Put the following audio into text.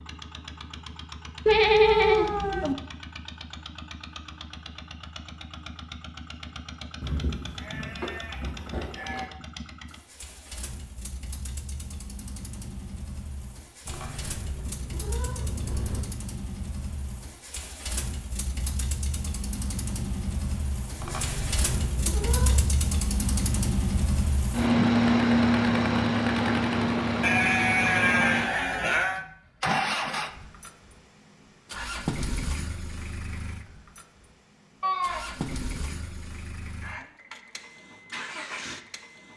(no speech)